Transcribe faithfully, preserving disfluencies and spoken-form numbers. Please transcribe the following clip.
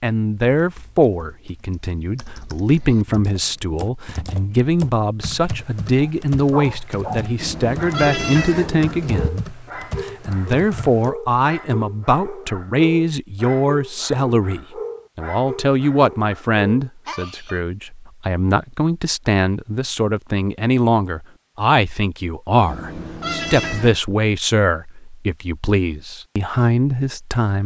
And therefore," he continued, leaping from his stool, and giving Bob such a dig in the waistcoat that he staggered back into the tank again, "and therefore I am about to raise your salary." "Now I'll tell you what, my friend," said Scrooge, "I am not going to stand this sort of thing any longer." "I think you are. Step this way, sir, if you please." Behind his time